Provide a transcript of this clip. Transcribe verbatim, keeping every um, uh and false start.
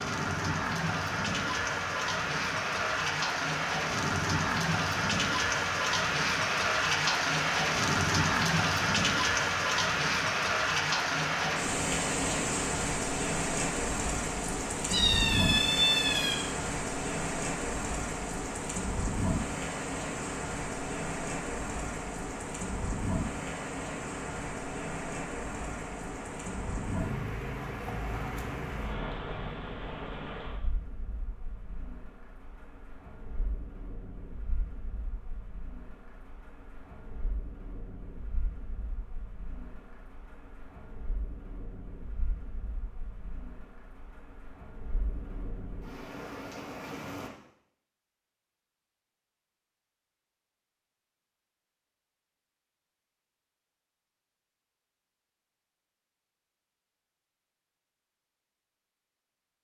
(no speech)